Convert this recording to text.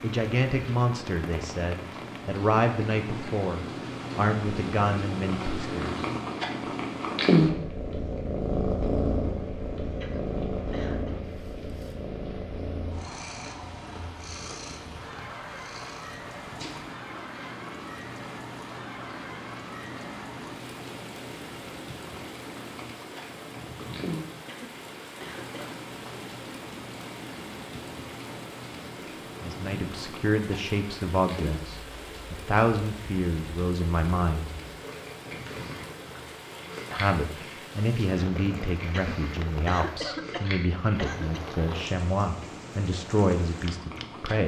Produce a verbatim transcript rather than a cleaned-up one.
A gigantic monster, they said, had arrived the night before, armed with a gun and many pistols. Night obscured the shapes of objects. A thousand fears rose in my mind. Habit, and if he has indeed taken refuge in the Alps, he may be hunted like the chamois and destroyed as a beast of prey.